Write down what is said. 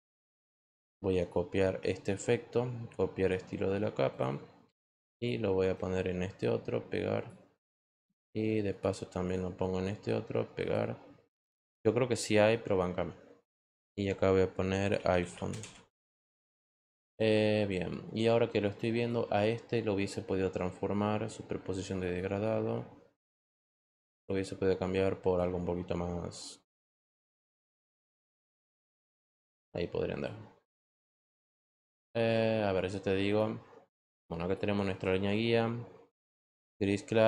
Voy a copiar este efecto, copiar estilo de la capa y lo voy a poner en este otro, pegar, y de paso también lo pongo en este otro, pegar. Yo creo que sí hay, pero bancame. Y acá voy a poner iPhone. Bien, y ahora que lo estoy viendo, a este lo hubiese podido transformar, superposición de degradado. Lo hubiese podido cambiar por algo un poquito más. Ahí podría andar. A ver, eso te digo. Bueno, acá tenemos nuestra línea guía. Gris claro.